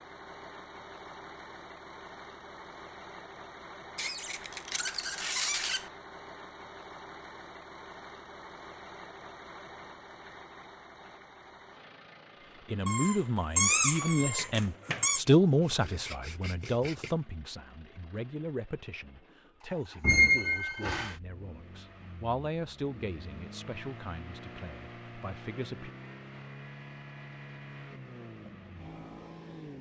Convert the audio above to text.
In a mood of mind even less still more satisfied when a dull thumping sound in regular repetition tells him the oars working in their rowlocks. While they are still gazing, its special kindness declared by figures appearing.